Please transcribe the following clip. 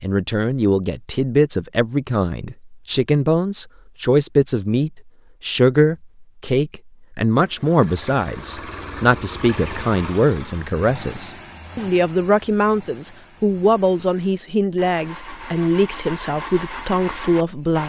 In return, you will get tidbits of every kind: chicken bones, choice bits of meat, sugar, cake, and much more besides, not to speak of kind words and caresses. Of the Rocky Mountains, who wobbles on his hind legs and licks himself with a tongue full of blood.